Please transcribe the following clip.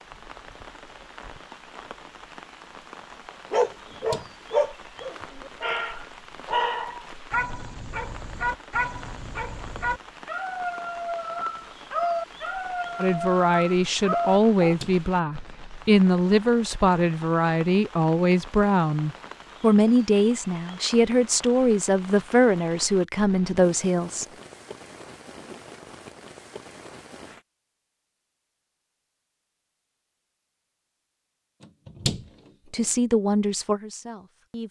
Spotted variety should always be black. In the liver spotted variety, always brown. For many days now, she had heard stories of the foreigners who had come into those hills. To see the wonders for herself.